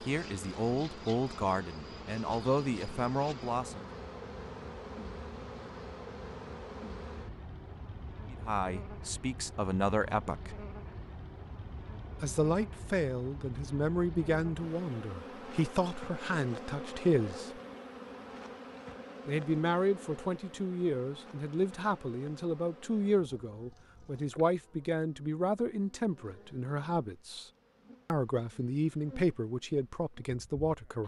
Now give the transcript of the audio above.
Here is the old garden, and although the ephemeral blossom high speaks of another epoch. As the light failed and his memory began to wander, he thought her hand touched his. They had been married for 22 years and had lived happily until about 2 years ago, when his wife began to be rather intemperate in her habits. A paragraph in the evening paper which he had propped against the water current.